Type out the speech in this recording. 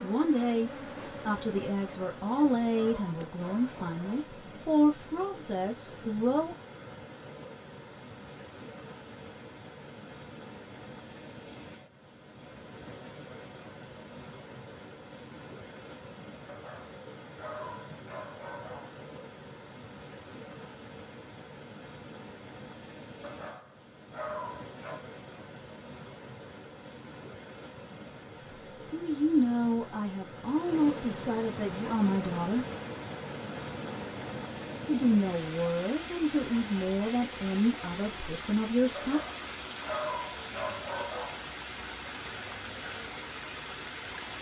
One day, after the eggs were all laid and were glowing finely, for frogs' eggs grow Do you know, I have almost decided that you are my daughter? You do no work and you eat more than any other person of your size.